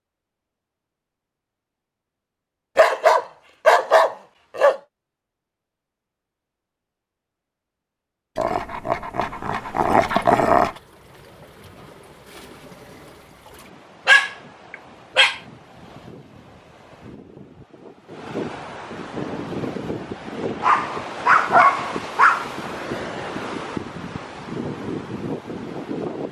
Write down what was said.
(no speech)